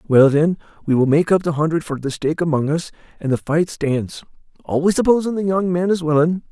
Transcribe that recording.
Well then, we will make up the 100 for the stake among us, and the fight stands. Always supposing the young man is willing.